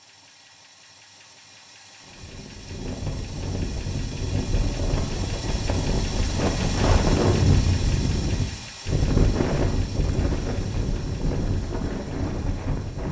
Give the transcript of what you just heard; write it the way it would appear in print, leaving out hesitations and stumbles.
(no speech)